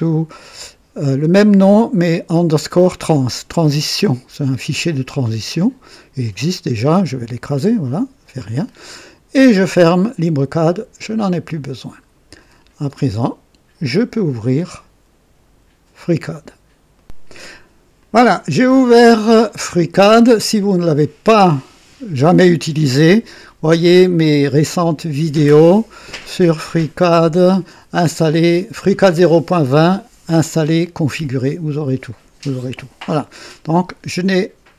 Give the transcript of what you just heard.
sous le même nom, mais underscore transition. C'est un fichier de transition. Il existe déjà, je vais l'écraser, voilà, ça fait rien. Et je ferme LibreCAD, je n'en ai plus besoin. À présent, je peux ouvrir FreeCAD. Voilà, j'ai ouvert FreeCAD. Si vous ne l'avez pas jamais utilisé, voyez mes récentes vidéos sur FreeCAD, installer FreeCAD 0.20, installer, configurer, vous aurez tout. Voilà, donc je n'ai